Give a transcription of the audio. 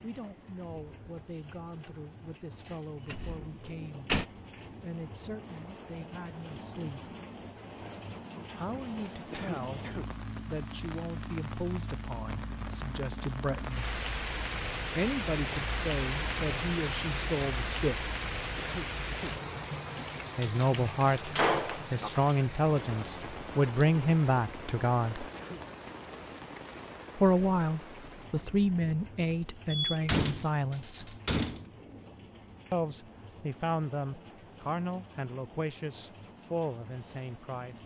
We don't know what they've gone through with this fellow before we came, and it's certain they've had no sleep. How are you to tell that she won't be imposed upon? Suggested Breton. Anybody could say that he or she stole the stick. His noble heart, his strong intelligence, would bring him back to God. For a while, the three men ate and drank in silence. They found them carnal and loquacious, full of insane pride.